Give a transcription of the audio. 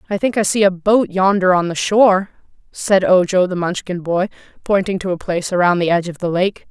"I think I see a boat yonder on the shore," said Ojo the Munchkin boy, pointing to a place around the edge of the lake.